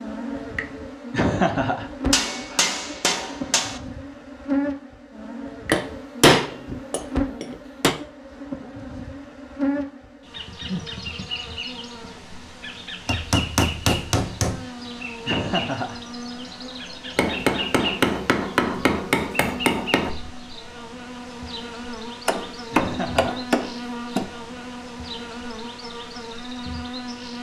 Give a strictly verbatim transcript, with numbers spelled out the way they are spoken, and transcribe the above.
(no speech)